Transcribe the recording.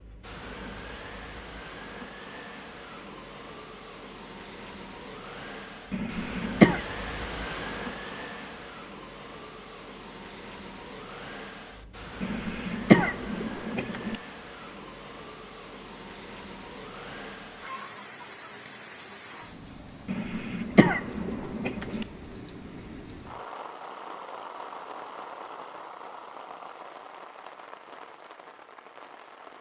(no speech)